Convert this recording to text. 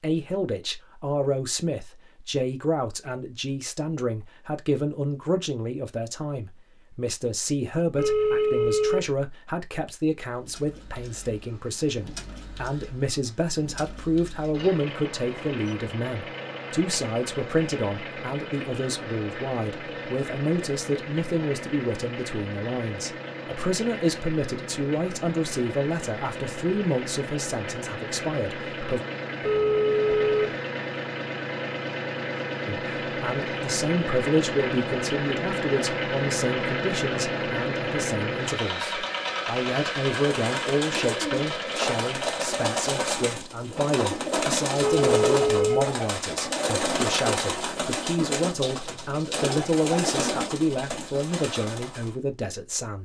A. Hilditch, R. O. Smith, J. Grout and G. Standring had given ungrudgingly of their time. Mr. C. Herbert, acting as treasurer, had kept the accounts with painstaking precision, and Mrs. Besant had proved how a woman could take the lead of men. 2 sides were printed on, and the others ruled wide, with a notice that nothing was to be written between the lines. A prisoner is permitted to write and receive a letter after 3 months of his sentence have expired, and the same privilege will be continued afterwards on the same conditions and at the same intervals. I read over again all Shakespeare, Shelley, Spenser, Swift and Byron, besides a number of more modern writers. We shouted, the keys rattled, and the little oasis had to be left for another journey over the desert sand.